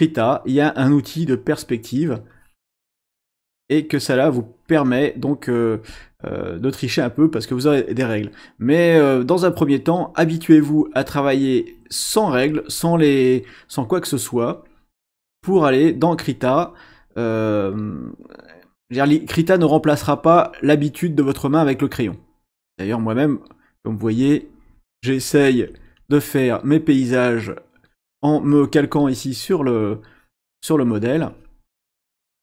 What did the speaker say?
Krita, il y a un outil de perspective et que cela vous permet donc de tricher un peu parce que vous aurez des règles. Mais dans un premier temps, habituez-vous à travailler sans règles, sans quoi que ce soit, pour aller dans Krita. Krita ne remplacera pas l'habitude de votre main avec le crayon. D'ailleurs, moi-même, comme vous voyez, j'essaye de faire mes paysages en me calquant ici sur le modèle.